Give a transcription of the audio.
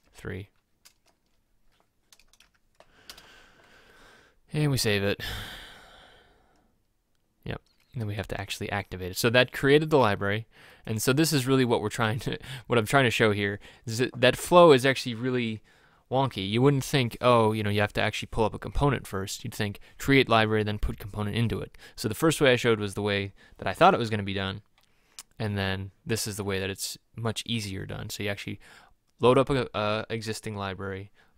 3. And we save it. Yep. And then we have to actually activate it. So that created the library. And so this is really what I'm trying to show here, is that flow is actually really wonky. You wouldn't think, oh, you have to actually pull up a component first. You'd think create library, then put component into it. So the first way I showed was the way that I thought it was going to be done. And then this is the way that it's much easier done. So you actually load up a existing library,